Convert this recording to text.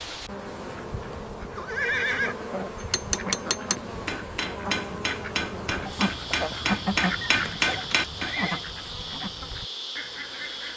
(no speech)